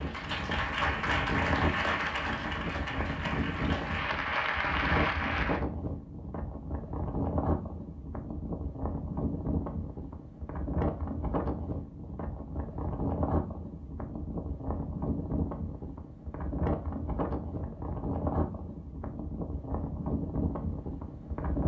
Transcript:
(no speech)